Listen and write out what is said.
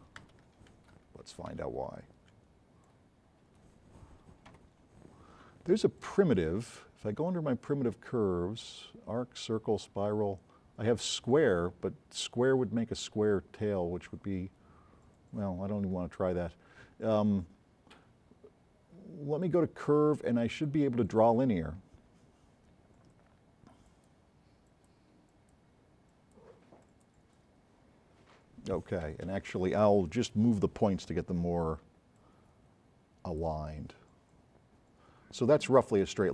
Let's find out why. There's a primitive. If I go under my primitive curves, arc, circle, spiral, I have square, but square would make a square tail, which would be, well, I don't even want to try that. Let me go to curve, and I should be able to draw linear. Okay, and actually I'll just move the points to get them more aligned. So that's roughly a straight line.